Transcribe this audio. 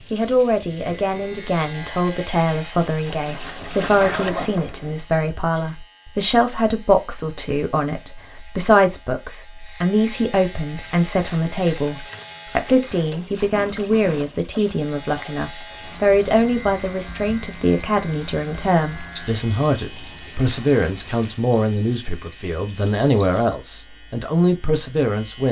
He had already again and again told the tale of Fotheringay, so far as he had seen it in this very parlour. The shelf had a box or two on it, besides books, and these he opened and set on the table. At 15 he began to weary of the tedium of Luckenough, varied only by the restraint of the academy during term. Disheartened. Perseverance counts more in the newspaper field than anywhere else, and only perseverance wins.